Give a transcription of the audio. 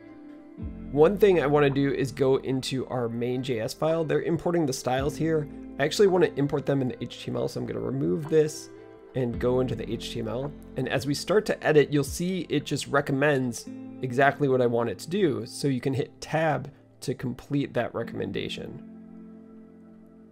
One thing I want to do is go into our main.js file. They're importing the styles here. I actually want to import them in the HTML, so I'm going to remove this and go into the HTML. And as we start to edit, you'll see it just recommends exactly what I want it to do. So you can hit tab to complete that recommendation.